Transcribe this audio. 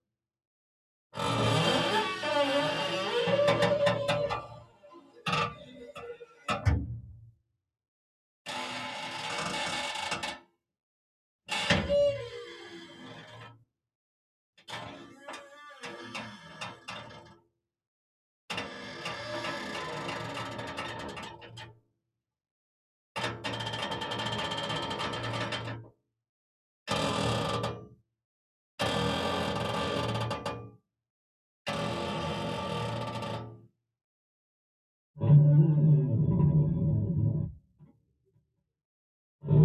(no speech)